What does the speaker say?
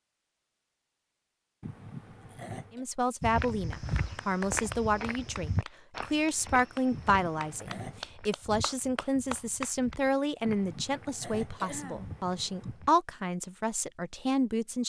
Name spells Fabulina. Harmless is the water you drink. Clear, sparkling, vitalizing. It flushes and cleanses the system thoroughly and in the gentlest way possible, polishing all kinds of rusted or tan boots and